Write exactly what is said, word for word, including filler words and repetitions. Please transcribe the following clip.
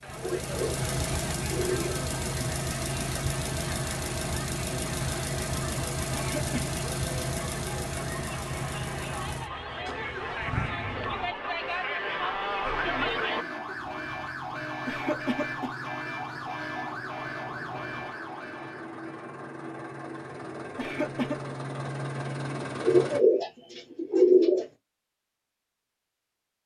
(no speech)